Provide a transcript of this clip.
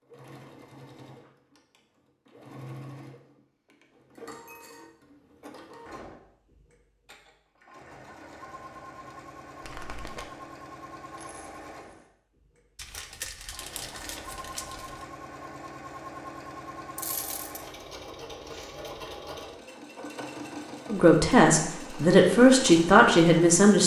Grotesque that at first she thought she had misunderstood